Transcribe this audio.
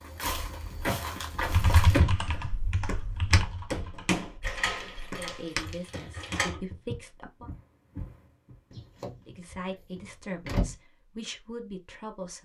A business would be fixed upon. Excite a disturbance which would be troublesome